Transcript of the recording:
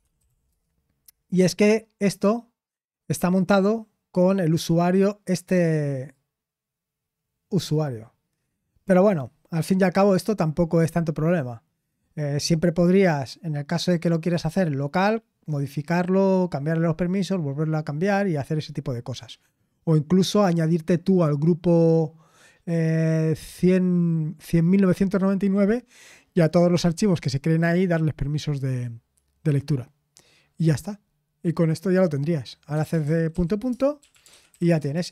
Y es que esto está montado con el usuario, este usuario. Pero bueno, al fin y al cabo esto tampoco es tanto problema. Siempre podrías, en el caso de que lo quieras hacer en local, modificarlo, cambiarle los permisos, volverlo a cambiar y hacer ese tipo de cosas. O incluso añadirte tú al grupo 100.999 y a todos los archivos que se creen ahí darles permisos de lectura. Y ya está. Y con esto ya lo tendrías. Ahora haces de punto a punto y ya tienes.